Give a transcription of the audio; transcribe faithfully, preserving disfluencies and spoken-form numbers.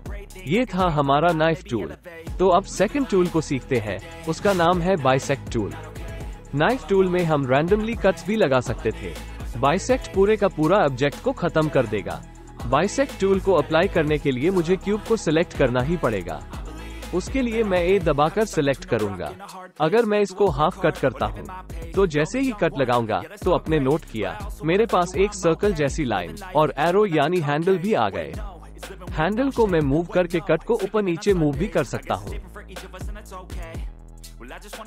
ये था हमारा नाइफ टूल। तो अब सेकंड टूल को सीखते हैं, उसका नाम है बाइसेक्ट टूल। नाइफ टूल में हम रैंडमली कट्स भी लगा सकते थे। बाइसेक्ट पूरे का पूरा ऑब्जेक्ट को खत्म कर देगा। बाइसेक्ट टूल को अप्लाई करने के लिए मुझे क्यूब को सिलेक्ट करना ही पड़ेगा। उसके लिए मैं ए दबाकर सिलेक्ट करूंगा। अगर मैं इसको हाफ कट करता हूं, तो जैसे ही कट लगाऊंगा तो अपने नोट किया मेरे पास एक सर्कल जैसी लाइन और एरो यानी हैंडल भी आ गए। हैंडल को मैं मूव करके कट को ऊपर नीचे मूव भी कर सकता हूं।